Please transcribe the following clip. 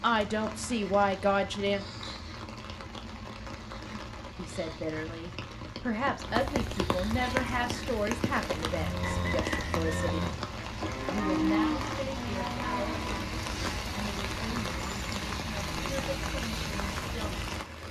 I don't see why God should answer, he said bitterly. Perhaps ugly people never have stories happen to them, suggested Felicity. We will now sit here an hour and